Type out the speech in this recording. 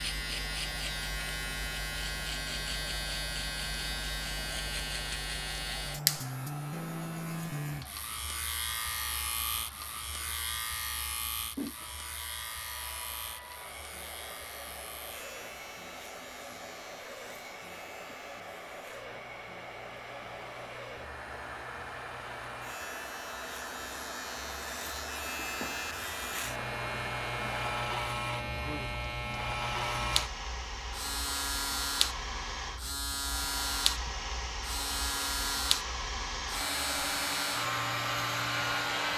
(no speech)